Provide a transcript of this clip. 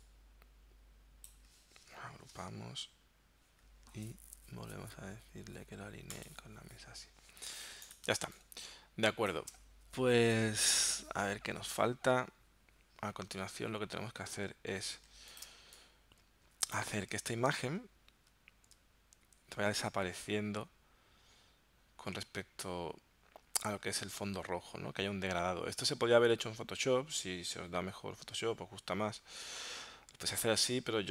agrupamos y volvemos a decirle que lo alinee con la mesa así. Ya está. De acuerdo. Pues a ver qué nos falta. A continuación lo que tenemos que hacer es hacer que esta imagen vaya desapareciendo con respecto a lo que es el fondo rojo, ¿no? Que haya un degradado. Esto se podría haber hecho en Photoshop, si se os da mejor Photoshop, os gusta más. Pues hacer así, pero yo